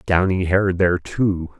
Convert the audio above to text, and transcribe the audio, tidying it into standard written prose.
Downy hair there too.